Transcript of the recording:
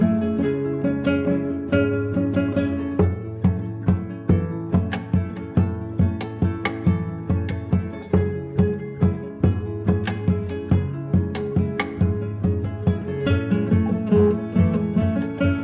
(no speech)